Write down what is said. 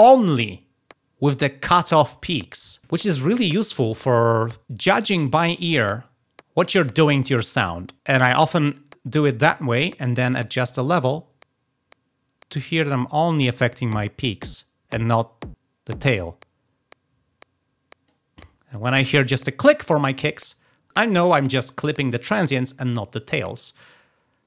only with the cutoff peaks, which is really useful for judging by ear what you're doing to your sound. And I often do it that way and then adjust the level to hear that I'm only affecting my peaks and not the tail. And when I hear just a click for my kicks, I know I'm just clipping the transients and not the tails.